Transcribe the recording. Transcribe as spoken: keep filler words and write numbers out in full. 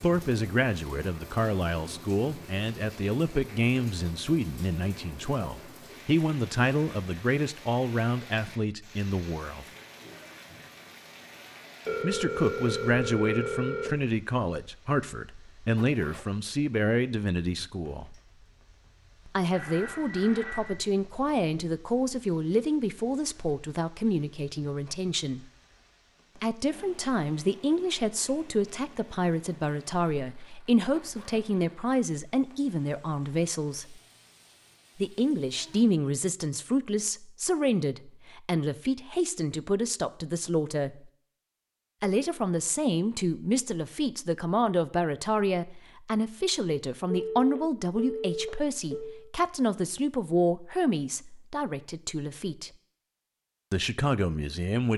Thorpe is a graduate of the Carlisle School, and at the Olympic Games in Sweden in nineteen twelve, he won the title of the greatest all-round athlete in the world. Mister Cook was graduated from Trinity College, Hartford, and later from Seabury Divinity School. I have therefore deemed it proper to inquire into the cause of your living before this port without communicating your intention. At different times, the English had sought to attack the pirates at Barataria in hopes of taking their prizes and even their armed vessels. The English, deeming resistance fruitless, surrendered, and Lafitte hastened to put a stop to the slaughter. A letter from the same to Mister Lafitte, the commander of Barataria, an official letter from the Honourable W H Percy, captain of the sloop of war Hermes, directed to Lafitte. The Chicago Museum, which